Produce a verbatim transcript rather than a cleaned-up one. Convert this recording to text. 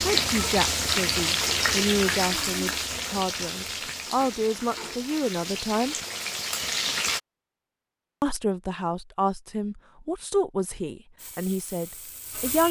"Thank you, Jack," said he, when he was out on the hard road. "I'll do as much for you another time." The master of the house asked him what sort was he, and he said, "A young